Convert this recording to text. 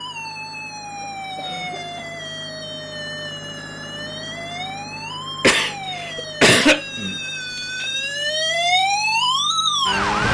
(no speech)